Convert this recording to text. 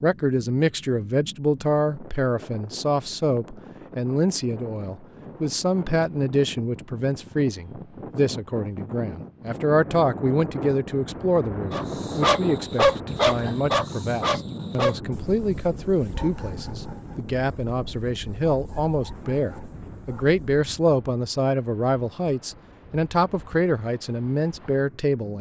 Record is a mixture of vegetable tar, paraffin, soft soap, and linseed oil, with some patent addition which prevents freezing. This according to Graham. After our talk we went together to explore the roof, which we expected to find much crevassed. It was completely cut through in 2 places, the gap in Observation Hill almost bare, a great bare slope on the side of Arrival Heights, and on top of Crater Heights an immense bare tableland.